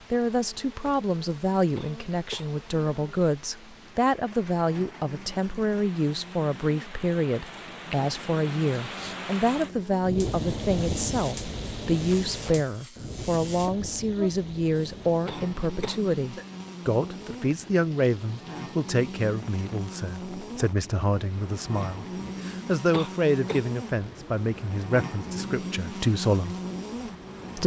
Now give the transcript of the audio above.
There are thus two problems of value in connection with durable goods: that of the value of a temporary use for a brief period, as for a year, and that of the value of the thing itself, the use bearer, for a long series of years or in perpetuity. "God that feeds the young raven will take care of me also," said Mr. Harding with a smile, as though afraid of giving offence by making his reference to Scripture too solemn.